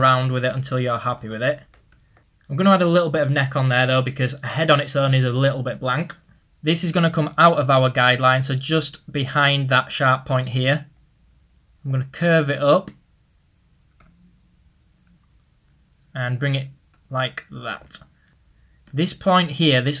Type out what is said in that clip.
around with it until you're happy with it. I'm going to add a little bit of neck on there though, because a head on its own is a little bit blank. This is going to come out of our guideline, so just behind that sharp point here. I'm going to curve it up and bring it like that. This point here, this